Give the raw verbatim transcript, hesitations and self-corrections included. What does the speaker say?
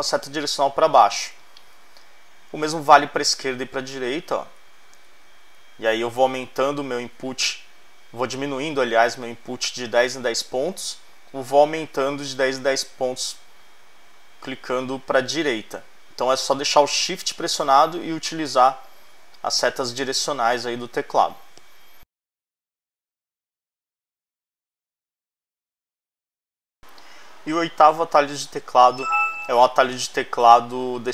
a seta direcional para baixo. O mesmo vale para a esquerda e para a direita, ó. E aí eu vou aumentando o meu input, vou diminuindo, aliás, meu input de dez em dez pontos, eu vou aumentando de dez em dez pontos, clicando para a direita. Então é só deixar o Shift pressionado e utilizar as setas direcionais aí do teclado. E o oitavo atalho de teclado é um atalho de teclado